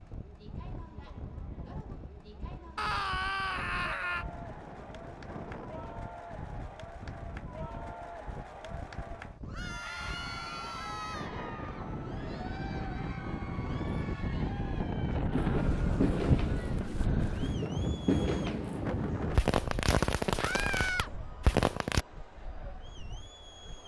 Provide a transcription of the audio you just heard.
(no speech)